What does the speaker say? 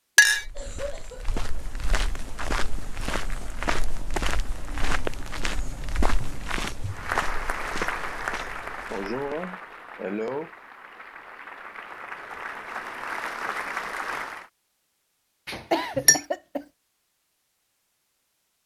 Bonjour. Hello.